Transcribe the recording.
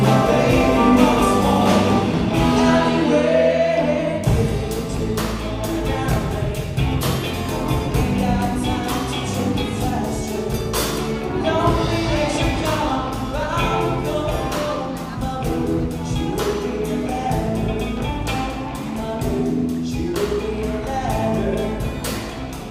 (no speech)